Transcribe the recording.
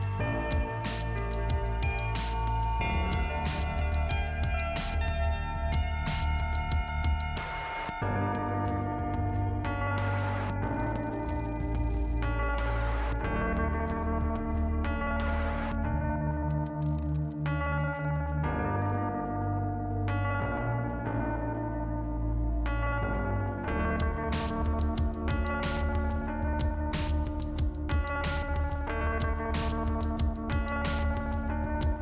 (no speech)